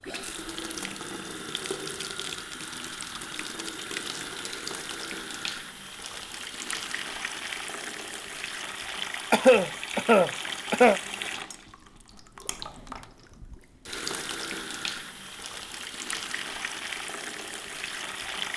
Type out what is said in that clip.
(no speech)